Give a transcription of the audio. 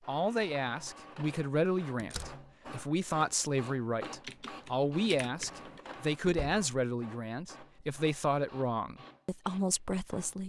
All they ask, we could readily grant, if we thought slavery right. All we ask, they could as readily grant, if they thought it wrong. Almost breathlessly,